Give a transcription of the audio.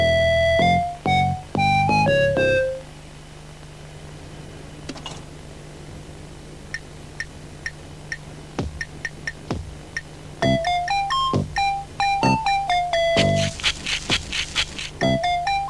(no speech)